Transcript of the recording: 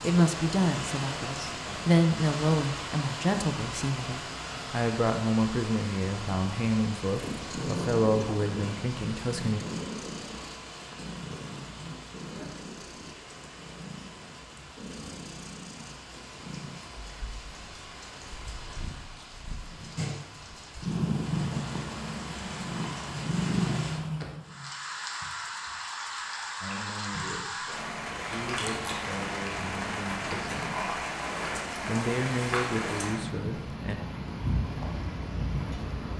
It must be done, said Athos. Then, in a lower and more gentle voice, he added, I have brought home a prisoner here, bound hand and foot, a fellow who has been drinking Tuscany. When they are mingled with the loose road and